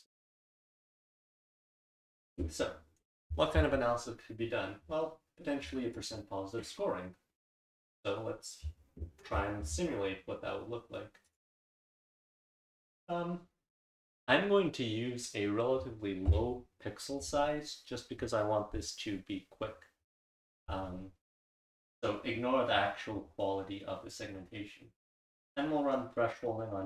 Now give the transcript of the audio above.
So, what kind of analysis could be done? Well, potentially a % positive scoring. So let's try and simulate what that would look like. I'm going to use a relatively low pixel size just because I want this to be quick. So ignore the actual quality of the segmentation. And we'll run thresholding on